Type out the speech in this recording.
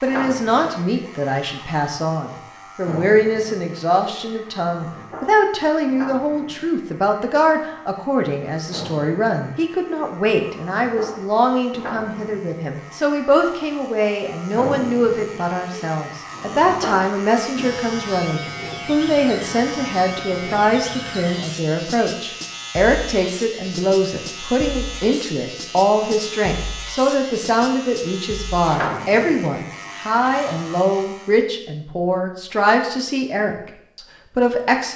But it is not meet that I should pass on, from weariness and exhaustion of tongue, without telling you the whole truth about the guard, according as the story runs. He could not wait, and I was longing to come hither with him. So we both came away, and no one knew of it but ourselves. At that time a messenger comes running, whom they had sent ahead to apprise the king of their approach. Eric takes it and blows it, putting into it all his strength, so that the sound of it reaches far. Everyone, high and low, rich and poor, strives to see Eric, but of excellent